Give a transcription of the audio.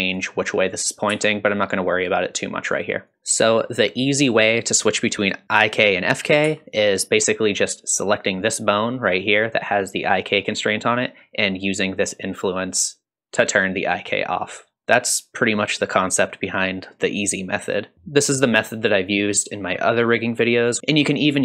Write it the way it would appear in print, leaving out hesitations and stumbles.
change which way this is pointing, but I'm not going to worry about it too much right here. So the easy way to switch between IK and FK is basically just selecting this bone right here that has the IK constraint on it and using this influence to turn the IK off. That's pretty much the concept behind the easy method. This is the method that I've used in my other rigging videos, and you can even